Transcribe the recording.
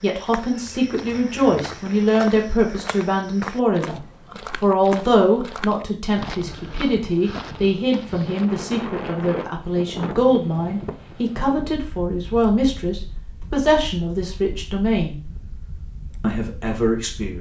Yet Hawkins secretly rejoiced when he learned their purpose to abandon Florida, for although, not to tempt his cupidity, they hid from him the secret of their Appalachian gold mine, he coveted for his royal mistress the possession of this rich domain.